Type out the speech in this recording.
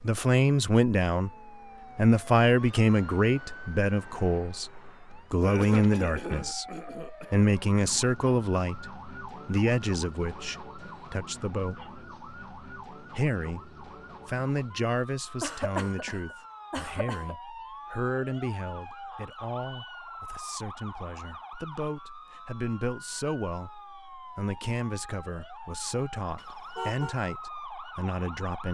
The flames went down, and the fire became a great bed of coals, glowing in the darkness, and making a circle of light, the edges of which touched the boat. Harry found that Jarvis was telling the truth, and Harry heard and beheld it all with a certain pleasure. The boat had been built so well, and the canvas cover was so taut and tight, and not a drop in